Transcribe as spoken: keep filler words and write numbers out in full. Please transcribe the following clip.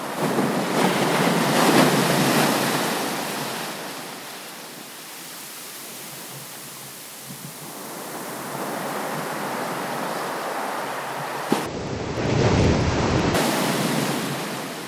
(no speech)